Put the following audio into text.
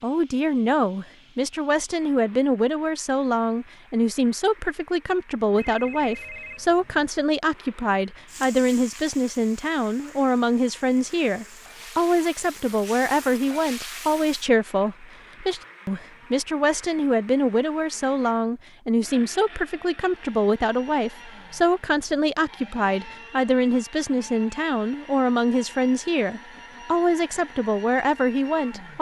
Oh dear, no. Mr. Weston, who had been a widower so long, and who seemed so perfectly comfortable without a wife, so constantly occupied, either in his business in town, or among his friends here, always acceptable wherever he went, always cheerful. Mr. Weston, who had been a widower so long, and who seemed so perfectly comfortable without a wife, so constantly occupied, either in his business in town, or among his friends here, always acceptable wherever he went,